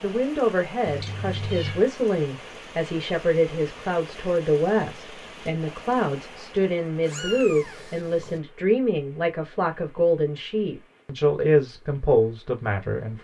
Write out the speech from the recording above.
The wind overhead hushed his whistling as he shepherded his clouds toward the west, and the clouds stood in mid-blue and listened dreaming like a flock of golden sheep. Angel is composed of matter and